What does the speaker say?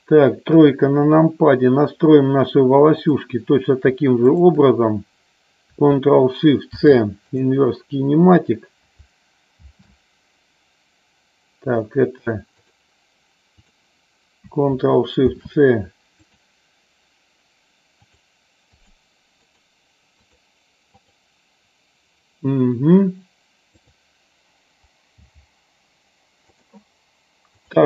Так, тройка на нампаде. Настроим наши волосюшки точно таким же образом. Ctrl-Shift-C. Inverse Kinematic. Так, это Ctrl-Shift-C. Угу.